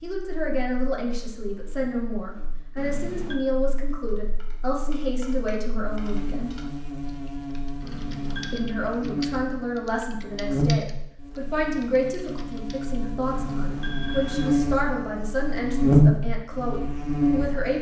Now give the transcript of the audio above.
He looked at her again a little anxiously, but said no more, and as soon as the meal was concluded, Elsie hastened away to her own room again. In her own room, trying to learn a lesson for the next day, but finding great difficulty in fixing her thoughts upon it, when she was startled by the sudden entrance of Aunt Chloe, who with her apron